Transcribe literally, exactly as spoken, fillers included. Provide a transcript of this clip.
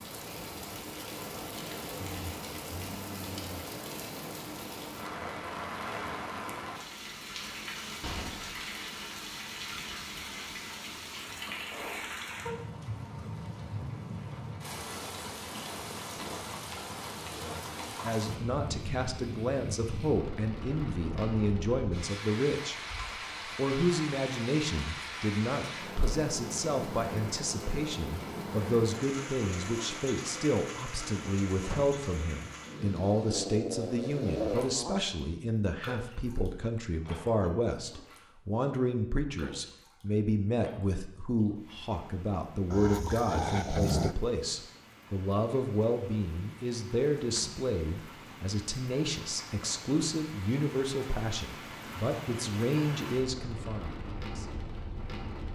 As not to cast a glance of hope and envy on the enjoyments of the rich, or whose imagination did not possess itself by anticipation of those good things which fate still obstinately withheld from him in all the states of the Union, but especially in the half-peopled country of the far West. Wandering preachers may be met with who hawk about the word of God from place to place. The love of well-being is there displayed as a tenacious, exclusive, universal passion, but its range is confined.